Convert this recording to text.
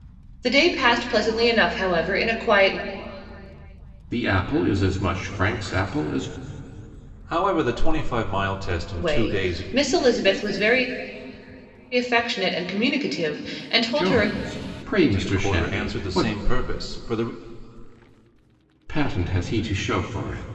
The day passed pleasantly enough, however, in a quiet. The apple is as much Frank's apple as. However, the 25-mile test in 2 days. Miss Elizabeth was very affectionate and communicative, and told her. Pray, Mr. Shandy, answered the same purpose. For the patent has he to show for it?